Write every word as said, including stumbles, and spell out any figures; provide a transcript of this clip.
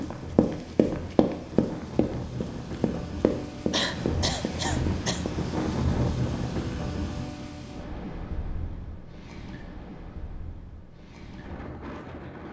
(no speech)